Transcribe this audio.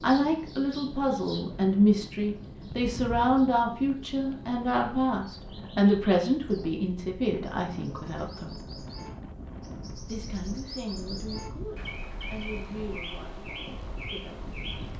I like a little puzzle and mystery. They surround our future and our past, and the present would be insipid, I think, without them. This kind of thing will do good and reveal one.